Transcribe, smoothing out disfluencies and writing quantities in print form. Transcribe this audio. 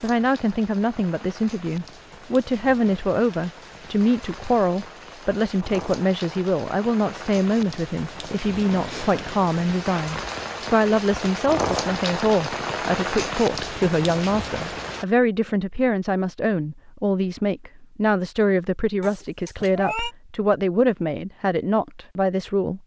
But I now can think of nothing but this interview. Would to heaven it were over, to meet to quarrel, but let him take what measures he will, I will not stay a moment with him, if he be not quite calm and resigned. Squire Lovelace himself was nothing at all, at a quick talk to her young master. A very different appearance, I must own, all these make. Now the story of the pretty rustic is cleared up, to what they would have made, had it not, by this rule,